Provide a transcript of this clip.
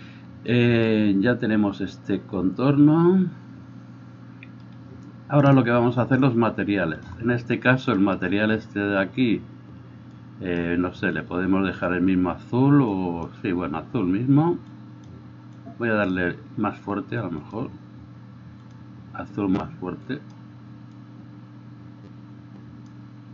Ya tenemos este contorno. Ahora lo que vamos a hacer los materiales. En este caso el material este de aquí, no sé, le podemos dejar el mismo azul o sí, bueno, azul mismo. Voy a darle más fuerte a lo mejor. Azul más fuerte.